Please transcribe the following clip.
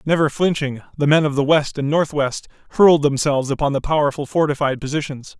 Never flinching, the men of the west and northwest hurled themselves upon the powerful fortified positions.